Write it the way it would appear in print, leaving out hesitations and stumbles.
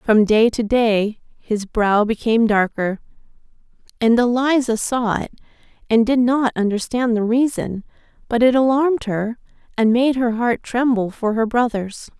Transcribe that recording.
From day to day his brow became darker, and Eliza saw it and did not understand the reason, but it alarmed her and made her heart tremble for her brothers.